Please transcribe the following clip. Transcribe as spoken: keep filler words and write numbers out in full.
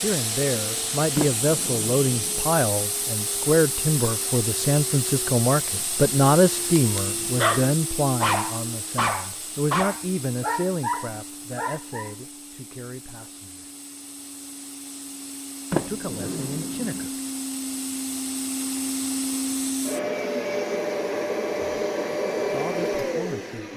Here and there might be a vessel loading piles and square timber for the San Francisco market, but not a steamer was then plying on the Sound. There was not even a sailing craft that essayed to carry passengers. I took a lesson in Chinook. Saw the performances